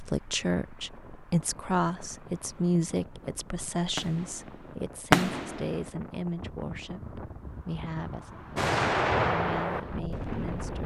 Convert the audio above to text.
Catholic Church, its cross, its music, its processions, its census days and image worship. We have as a man that made the minster